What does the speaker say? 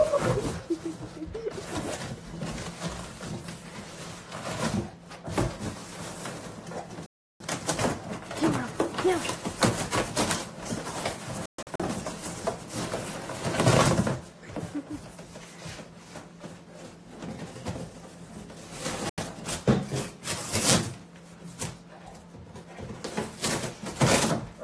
(no speech)